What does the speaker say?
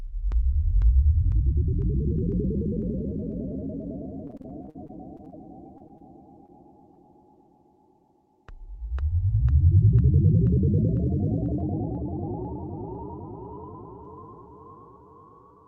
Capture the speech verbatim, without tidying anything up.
(no speech)